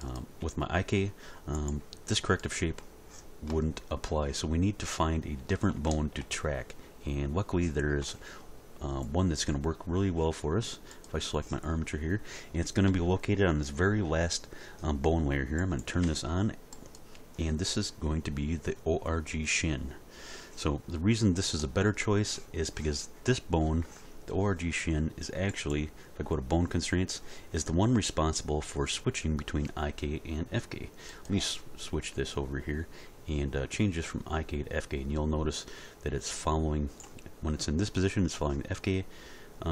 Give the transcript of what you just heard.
with my IK, this corrective shape wouldn't apply, so we need to find a different bone to track, and luckily there's one that's going to work really well for us. If I select my armature here, and it's going to be located on this very last bone layer here. I'm going to turn this on, and this is going to be the ORG shin. So the reason this is a better choice is because this bone, the ORG shin, is actually, if I go to bone constraints, is the one responsible for switching between IK and FK. Let me switch this over here and change this from IK to FK, and you'll notice that it's following, when it's in this position, it's following the FK